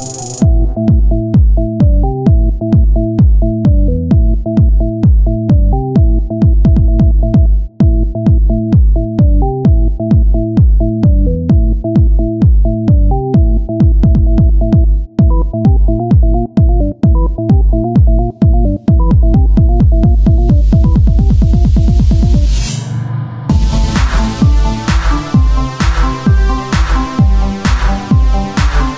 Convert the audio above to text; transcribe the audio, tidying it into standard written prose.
(no speech)